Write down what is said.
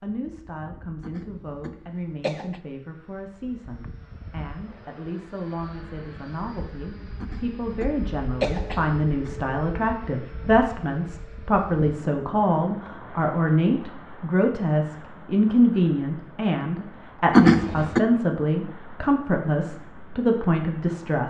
A new style comes into vogue and remains in favor for a season, and, at least so long as it is a novelty, people very generally find the new style attractive. Vestments, properly so called, are ornate, grotesque, inconvenient, and, at least ostensibly, comfortless to the point of distress.